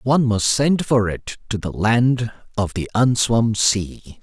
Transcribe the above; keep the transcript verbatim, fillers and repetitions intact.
one must send for it to the land of the unswum sea.